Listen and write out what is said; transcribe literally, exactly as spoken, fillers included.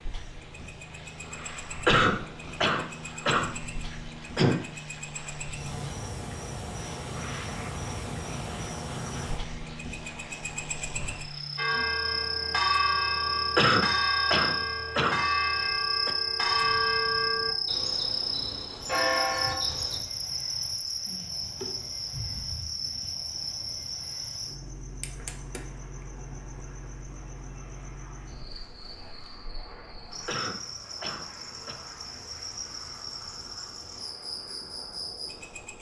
(no speech)